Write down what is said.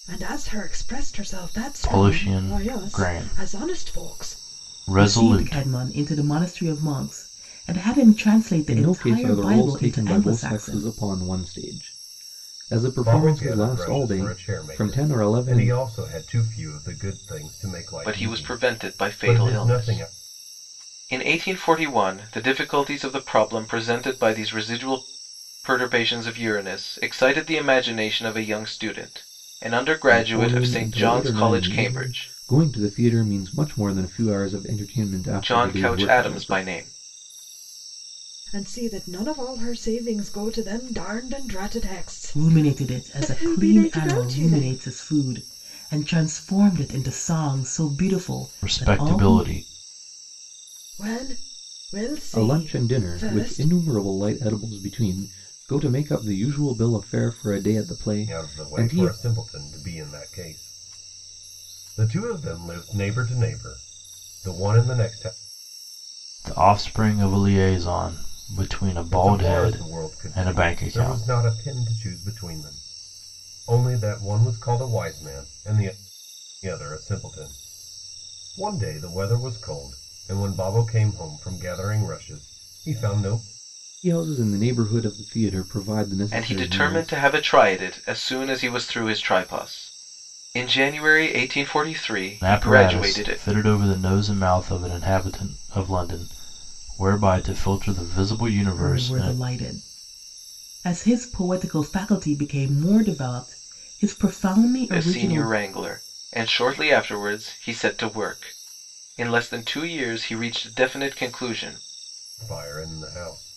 And as her expressed herself that Paulician Graham. As honest folks. Resolute. Received Edmund into the monastery of monks and had him translate the entire Bible into Anglo-Saxon. Upon one stage. As the performance would last all day, from 10 or 11, and he also had too few of the good things to make life. But he was prevented by fatal illness. In 1841, the difficulties of the problem presented by these residual perturbations of Uranus excited the imagination of a young student, an undergraduate of St. John's College, Cambridge. Going to the theatre means much more than a few hours of entertainment after John Couch Adams by name. And see that none of all her savings go to them darned and dratted hexts. Ruminated it as a clean animal ruminates his food, and transformed it into songs so beautiful. Respectability. We'll see. A lunch and dinner, first, with innumerable light edibles between, go to make up the usual bill of fare for a day at the play. Out of the way for a simpleton to be in that case. The two of them lived neighbor to neighbor, the one in the next house. The offspring of a liaison between a bald head and a bank account. There was not a pin to choose between them. Only that one was called a wise man, and the other a simpleton. One day the weather was cold, and when Babo came home from gathering rushes, he found no houses in the neighborhood of the theater provide the necessary. And he determined to have it try at it as soon as he was through his tripos. In January 1843, he graduated it. Fitted over the nose and mouth of an inhabitant of London, whereby to filter the visible universe. Were delighted. As his poetical faculty became more developed, his profoundly original... A senior wrangler, and shortly afterwards he set to work. In less than 2 years he reached a definite conclusion. Fire in the house.